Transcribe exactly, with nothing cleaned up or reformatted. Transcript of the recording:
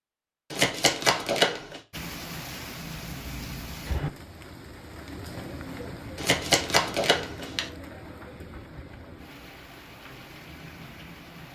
(no speech)